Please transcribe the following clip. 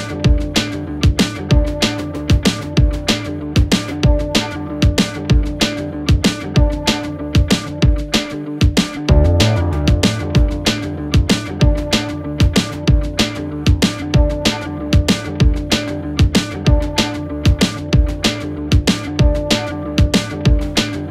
(no speech)